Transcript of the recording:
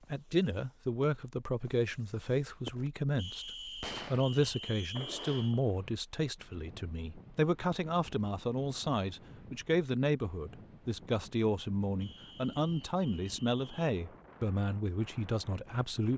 At dinner, the work of the propagation of the faith was recommenced, and on this occasion still more distastefully to me. They were cutting aftermath on all sides, which gave the neighbourhood, this gusty autumn morning, an untimely smell of hay. A man with which he does not absolutely